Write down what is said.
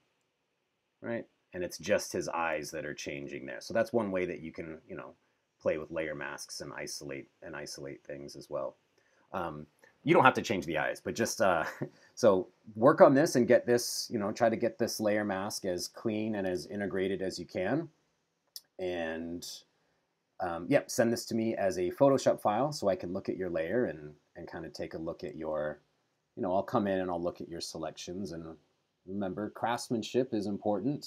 right? And it's just his eyes that are changing there. So that's one way that you can, you know, play with layer masks and isolate things as well. You don't have to change the eyes, but just so work on this and get this, you know, try to get this layer mask as clean and as integrated as you can. And yep, send this to me as a Photoshop file so I can look at your layer and kind of take a look at your, you know, I'll come in and I'll look at your selections. And remember, craftsmanship is important.